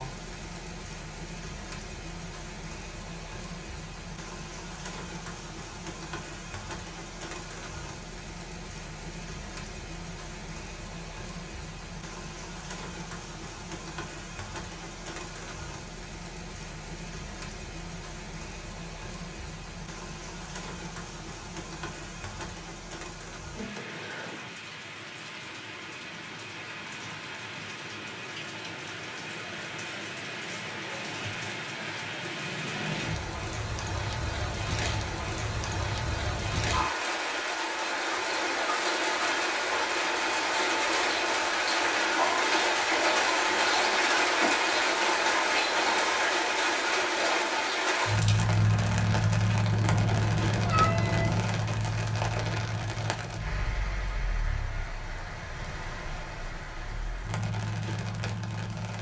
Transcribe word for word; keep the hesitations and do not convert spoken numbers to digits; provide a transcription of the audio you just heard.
(no speech)